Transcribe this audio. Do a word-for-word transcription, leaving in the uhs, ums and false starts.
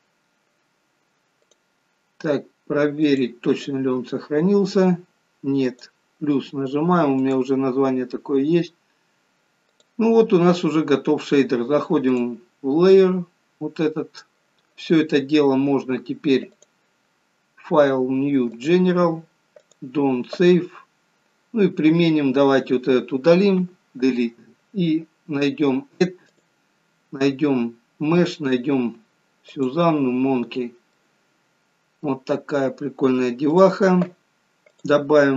Так, проверить, точно ли он сохранился. Нет. Плюс нажимаем, у меня уже название такое есть. Ну вот у нас уже готов шейдер. Заходим в Layer. Вот этот. Все это дело можно теперь File New General. Don't Save. Ну и применим. Давайте вот этот удалим. Delete. И найдем Add. Найдем Mesh. Найдем Сюзанну, Монки. Вот такая прикольная деваха. Добавим